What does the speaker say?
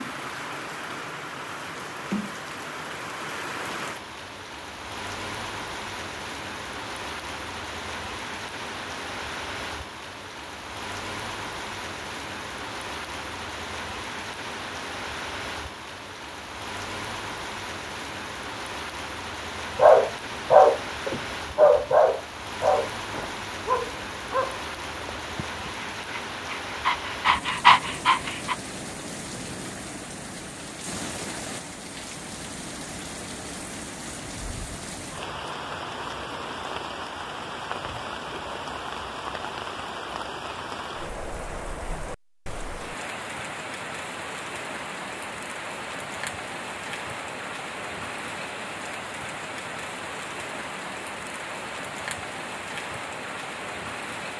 (no speech)